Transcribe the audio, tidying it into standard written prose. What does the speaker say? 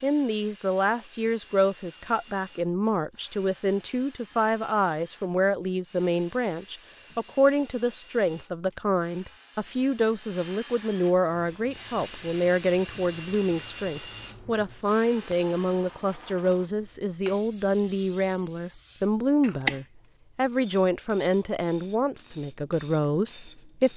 In these the last year's growth is cut back in March to within 2 to 5 eyes from where it leaves the main branch, according to the strength of the kind. A few doses of liquid manure are a great help when they are getting towards blooming strength. What a fine thing among the cluster roses is the old Dundee Rambler. Them bloom better. Every joint from end to end wants to make a good rose. If